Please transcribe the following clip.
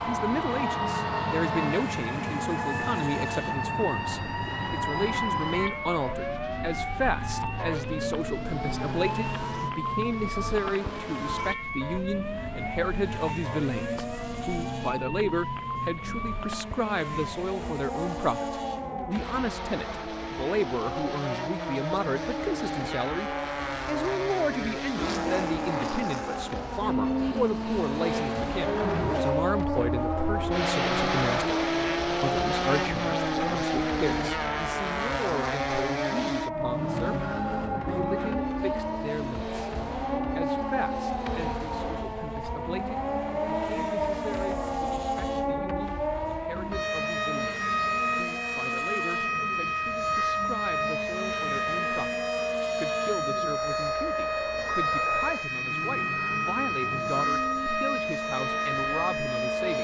Since the Middle Ages, there has been no change in social economy except in its forms. Its relations remain unaltered. As fast as the social compass ablated, it became necessary to respect the union and heritage of these villeins, who, by their labor, had truly prescribed the soil for their own profit. The honest tenant, the laborer who earns weekly a moderate but consistent salary, is more to be envied than the independent but small farmer, or the poor licensed mechanic. Some are employed in the personal service of the master. Others are charged with household cares. The seigneur imposed duties upon the serf. Religion fixed their limits. As fast as the social compass ablated, it became necessary to respect the union and heritage of these villeins, who, by their labor, had truly prescribed the soil for their own profit, could kill the serf with impunity, could deprive him of his wife, violate his daughter, pillage his house, and rob him of his savings.